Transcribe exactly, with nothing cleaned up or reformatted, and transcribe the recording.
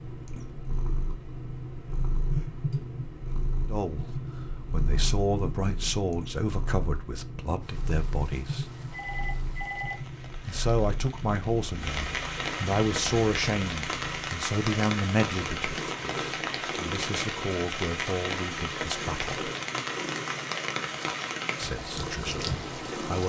Lo, when they saw the bright swords overcovered with blood of their bodies. And so I took my horse again, and I was sore ashamed, and so began the medley between us. And this is the cause wherefore we did this battle, said Sir Tristram. I will